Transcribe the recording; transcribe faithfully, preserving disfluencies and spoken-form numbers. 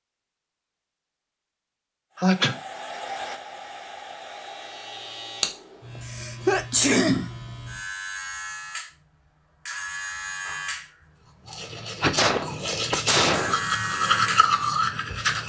Fuck.